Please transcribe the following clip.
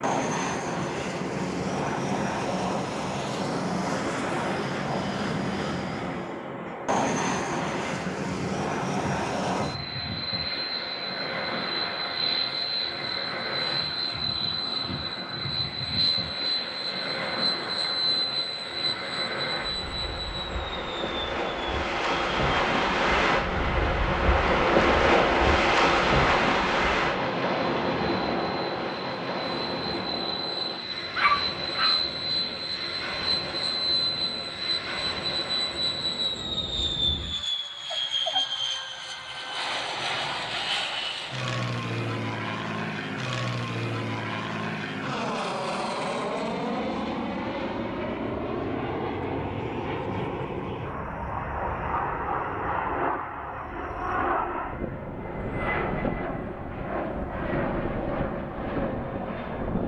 (no speech)